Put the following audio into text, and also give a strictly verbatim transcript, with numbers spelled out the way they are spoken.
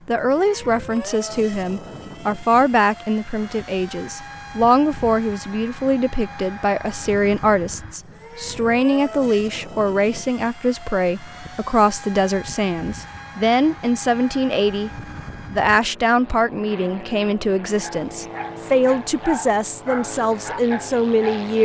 The earliest references to him are far back in the primitive ages, long before he was beautifully depicted by Assyrian artists, straining at the leash or racing after his prey across the desert sands. Then, in seventeen eighty, the Ashdown Park meeting came into existence. Failed to possess themselves in so many years.